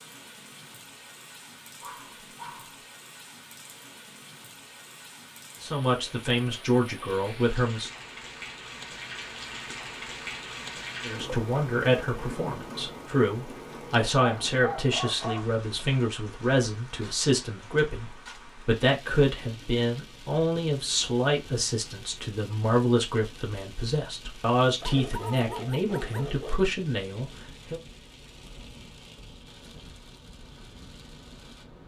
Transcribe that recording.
So much the famous Georgia girl with her is to wonder at her performance. True, I saw him surreptitiously rub his fingers with resin to assist in the gripping, but that could have been only of slight assistance to the marvelous grip the man possessed. Jaw's teeth and neck enabled him to push a nail